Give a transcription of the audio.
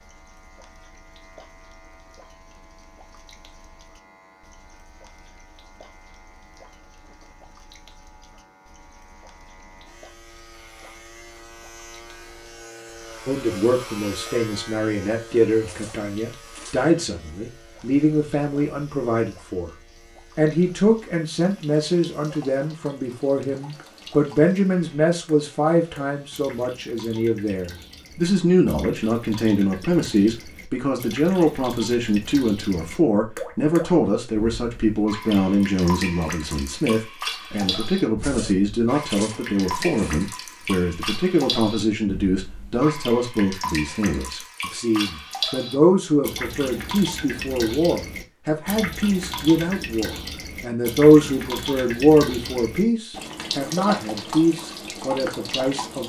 Who did work the most famous marionette theater of Catania, died suddenly, leaving the family unprovided for. And he took and sent messes unto them from before him, but Benjamin's mess was 5 times so much as any of theirs. This is new knowledge not contained in our premises, because the general proposition 2 and 2 are 4 never told us there were such people as Brown and Jones and Robinson and Smith, and the particular premises do not tell us that there were 4 of them, whereas the particular proposition deduced does tell us both these things. See, that those who have preferred peace before war have had peace without war, and that those who preferred war before peace have not had peace, but at the price of